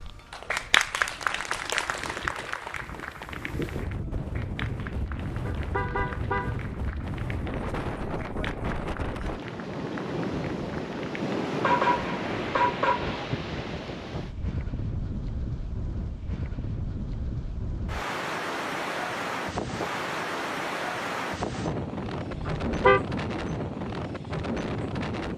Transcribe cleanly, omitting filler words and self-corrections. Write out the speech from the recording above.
(no speech)